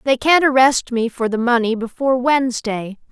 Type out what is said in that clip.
They can't arrest me for the money before Wednesday.